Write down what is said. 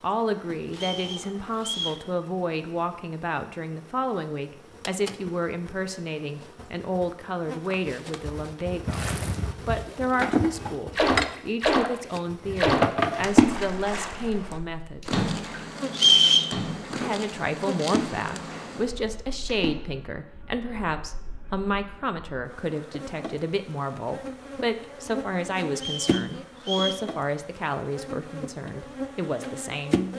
All agree that it is impossible to avoid walking about during the following week as if you were impersonating an old colored waiter with the lumbago. But there are two schools, each with its own theory as to the less painful method. Had a trifle more fat, was just a shade pinker, and perhaps a micrometer could have detected a bit more bulk, but so far as I was concerned, or so far as the calories were concerned, it was the same.